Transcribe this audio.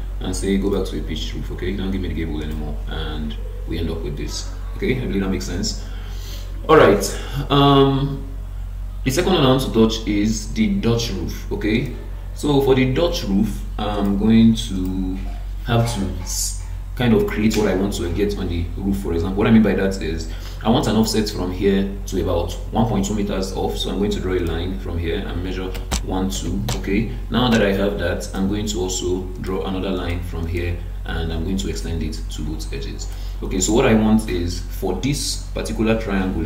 and say go back to a pitched roof. Okay, don't give me the gable anymore, and we end up with this. Okay, I believe that makes sense. All right, the second one I want to touch is the Dutch roof. Okay, so for the Dutch roof, I'm going to have to kind of create what I want to get on the roof. For example, what I mean by that is I want an offset from here to about 1.2 meters off, so I'm going to draw a line from here and measure 1, 2. Okay, now that I have that, I'm going to also draw another line from here and I'm going to extend it to both edges. Okay, so what I want is for this particular triangle